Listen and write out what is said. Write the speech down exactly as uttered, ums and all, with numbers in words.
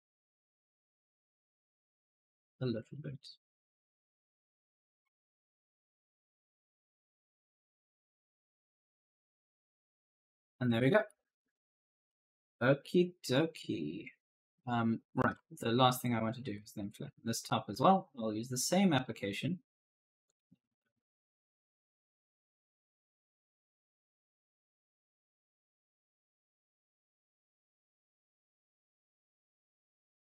A little bit. And there we go. Okie dokie. Um, right, the last thing I want to do is then flatten this top as well. I'll use the same application.